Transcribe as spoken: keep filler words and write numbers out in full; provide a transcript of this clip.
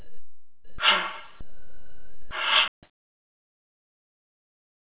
(no speech)